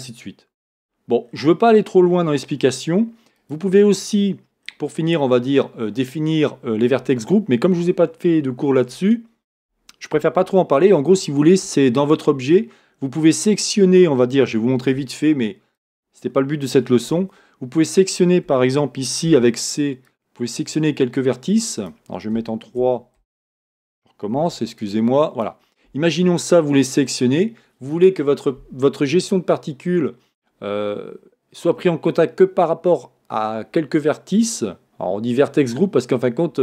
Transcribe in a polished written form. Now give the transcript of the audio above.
de suite. Bon, je ne veux pas aller trop loin dans l'explication. Vous pouvez aussi, pour finir, on va dire, définir les vertex group, mais comme je ne vous ai pas fait de cours là-dessus, je préfère pas trop en parler. En gros, si vous voulez, c'est dans votre objet, vous pouvez sélectionner, on va dire, je vais vous montrer vite fait, mais ce n'était pas le but de cette leçon. Vous pouvez sélectionner, par exemple, ici, avec C, vous pouvez sélectionner quelques vertices. Alors, je vais mettre en 3. Je recommence, excusez-moi. Voilà. Imaginons ça, vous les sélectionnez. Vous voulez que votre gestion de particules soit prise en contact que par rapport à quelques vertices. Alors, on dit vertex group parce qu'en fin de compte,